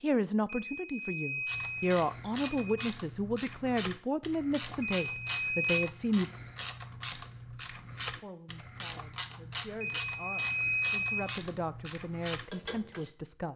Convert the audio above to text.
Here is an opportunity for you. Here are honorable witnesses who will declare before the Magnificent Eight that they have seen you. Poor woman's child, her tears arm, interrupted the doctor with an air of contemptuous disgust.